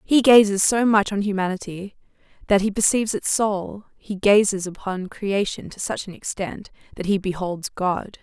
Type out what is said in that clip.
He gazes so much on humanity that he perceives its soul. He gazes upon creation to such an extent that he beholds God.